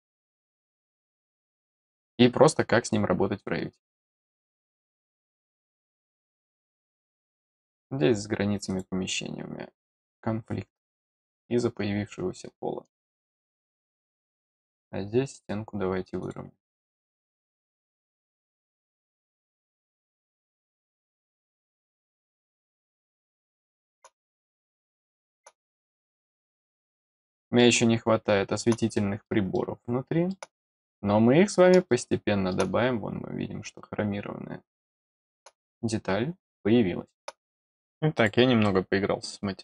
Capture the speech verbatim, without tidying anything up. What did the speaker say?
И просто как с ним работать в Revit. Здесь с границами помещения у меня конфликт из-за появившегося пола. А здесь стенку давайте выровняем. Мне еще не хватает осветительных приборов внутри, но мы их с вами постепенно добавим. Вон мы видим, что хромированная деталь появилась. Итак, я немного поигрался с материалом.